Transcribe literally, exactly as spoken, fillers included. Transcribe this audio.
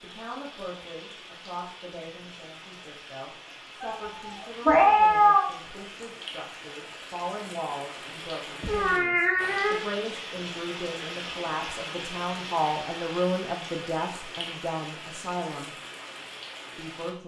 The town of Berkeley, across the bay from San Francisco, suffered considerable damage from twisted structures, fallen walls, and broken trees. The greatest injury being in the collapse of the town hall and the ruin of the deaf and dumb asylum. The virtual